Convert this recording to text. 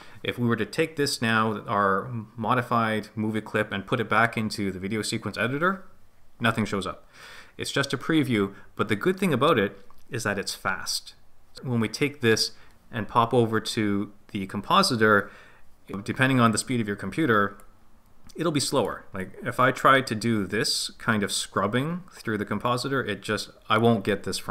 If we were to take this now, our modified movie clip, and put it back into the video sequence editor, nothing shows up. It's just a preview, but the good thing about it is that it's fast. When we take this and pop over to the compositor, depending on the speed of your computer, it'll be slower. Like if I tried to do this kind of scrubbing through the compositor, I won't get this frame.